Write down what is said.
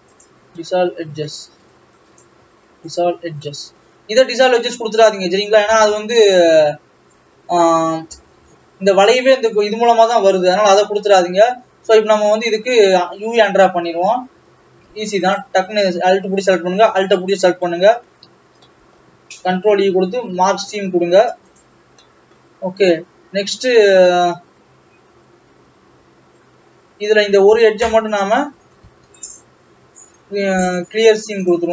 dissolve edges இத dissolve edges கொடுத்துறாதீங்க சரிங்களா ஏனா அது வந்து இந்த வளைவே இந்த இது மூலமா தான் வருது அதனால அத கொடுத்துறாதீங்க சோ இப்போ நம்ம வந்து இதுக்கு UV அன்ட்ராப் பண்ணிடுவோம் ஈஸி தான் டக்குனு alt புடி செலக்ட் பண்ணுங்க alt புடி செலக்ட் பண்ணுங்க control E கொடுத்து மார்க் ஸ்ட்ரீம் கொடுங்க ஓகே நெக்ஸ்ட் இதுல இந்த ஒரு எட்ஜ் மட்டும் நாம clear seam கொடுத்துருவோம்